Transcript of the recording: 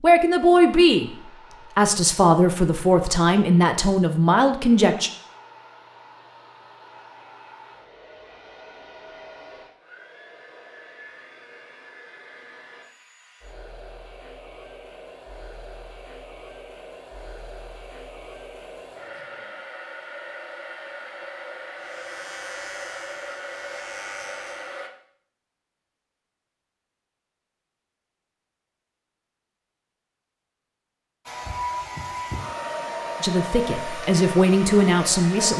Where can the boy be?" asked his father for the 4th time in that tone of mild conjecture. To the thicket, as if waiting to announce some recent